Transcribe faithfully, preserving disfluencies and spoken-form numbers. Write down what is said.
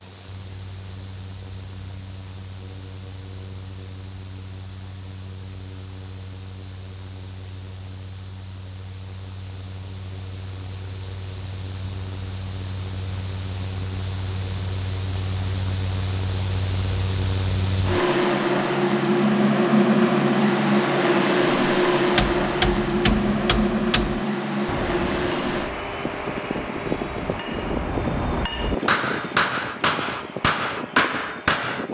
(no speech)